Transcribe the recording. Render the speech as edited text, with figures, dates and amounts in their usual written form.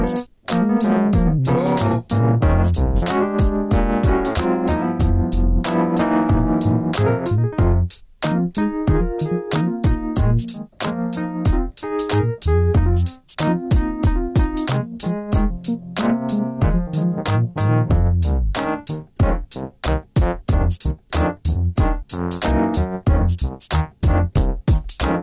(no speech)